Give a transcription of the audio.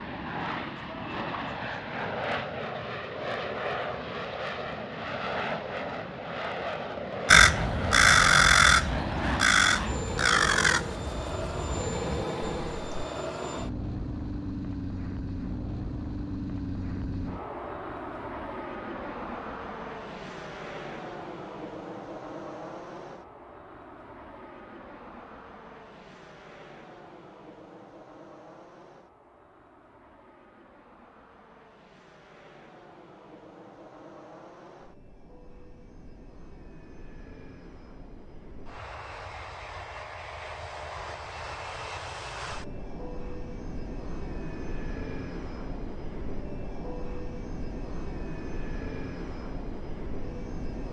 (no speech)